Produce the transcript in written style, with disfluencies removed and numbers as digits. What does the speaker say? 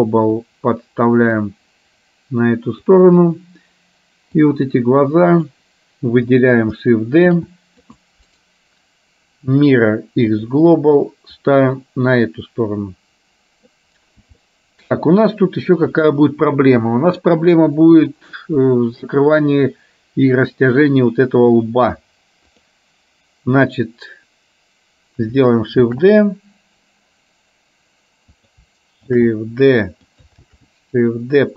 подставляем на эту сторону. И вот эти глаза выделяем Shift-D. Mirror X Global ставим на эту сторону. Так, у нас тут еще какая будет проблема? У нас проблема будет в закрывании и растяжении вот этого лба. Значит, сделаем Shift-D. Shift-D.